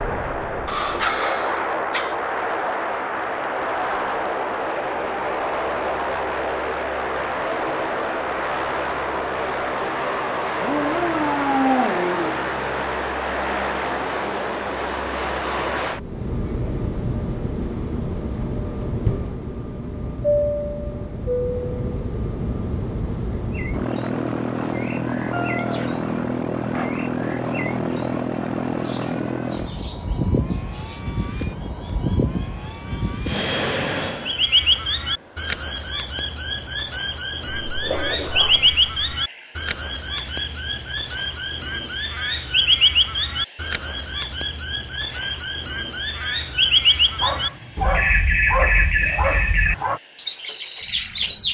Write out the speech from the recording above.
(no speech)